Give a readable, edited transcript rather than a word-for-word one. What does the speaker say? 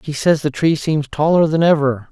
He says the tree seems taller than ever.